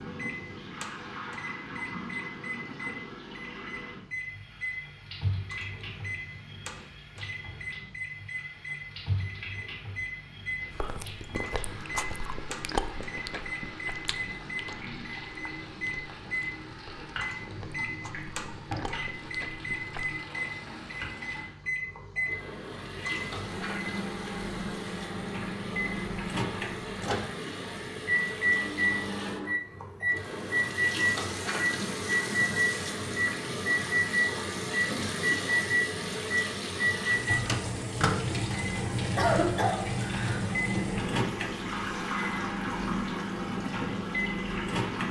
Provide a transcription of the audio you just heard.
(no speech)